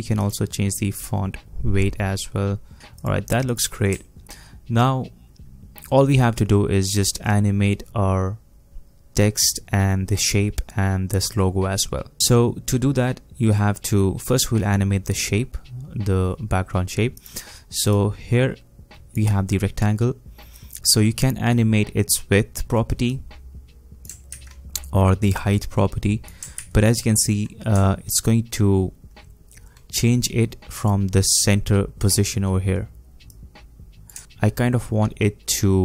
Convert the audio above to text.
You can also change the font weight as well. Alright, that looks great. Now all we have to do is just animate our text and the shape and this logo as well. So to do that, you have to first we'll animate the shape, the background shape. So here we have the rectangle, so you can animate its width property or the height property, but as you can see it's going to change it from the center position over here. I kind of want it to